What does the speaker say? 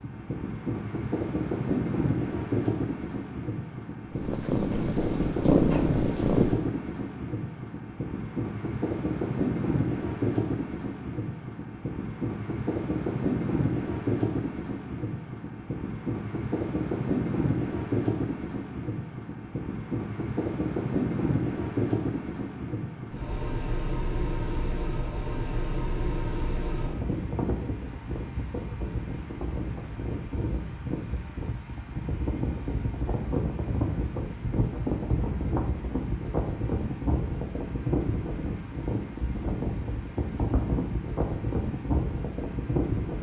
(no speech)